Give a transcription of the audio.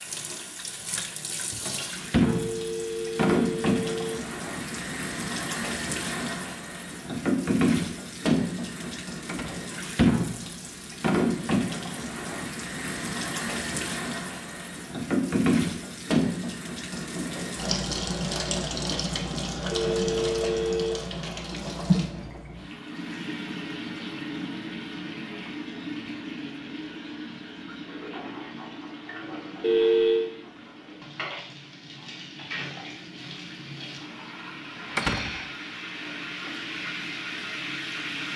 (no speech)